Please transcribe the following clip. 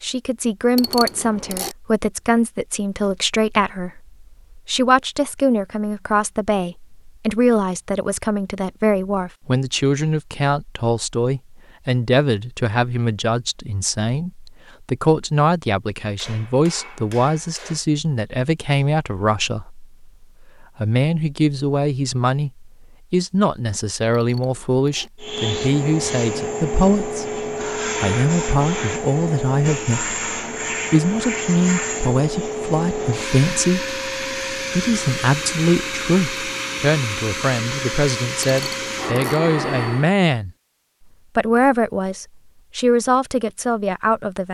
She could see grim Fort Sumter, with its guns that seemed to look straight at her. She watched a schooner coming across the bay, and realized that it was coming to that very wharf. When the children of Count Tolstoy endeavored to have him adjudged insane, the court denied the application and voiced the wisest decision that ever came out of Russia. A man who gives away his money is not necessarily more foolish than he who saves it. The poets, I am a part of all that I have met. Is not a mere poetic flight of fancy. It is an absolute truth. Turning to a friend, the president said, "There goes a man." But wherever it was, she resolved to get Sylvia out of the